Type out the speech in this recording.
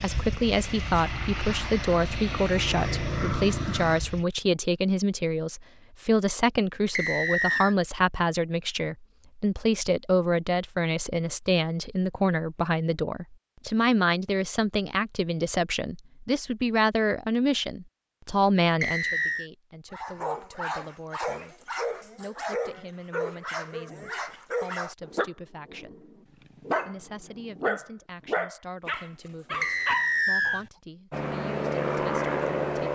As quickly as he thought, he pushed the door 3/4 shut, replaced the jars from which he had taken his materials, filled a second crucible with a harmless haphazard mixture, and placed it over a dead furnace in a stand in the corner behind the door. To my mind, there is something active in deception. This would be rather an omission. A tall man entered the gate and took the walk toward the laboratory. Noakes looked at him in a moment of amazement, almost of stupefaction. The necessity of instant action startled him to movement. Small quantity to be used in the test would take